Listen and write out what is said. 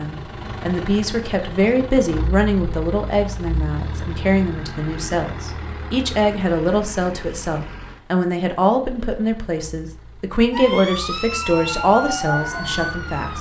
and the bees were kept very busy running with the little eggs in their mouths and carrying them into the new cells. Each egg had a little cell to itself, and when they had all been put in their places, the queen gave orders to fix doors to all the cells and shut them fast.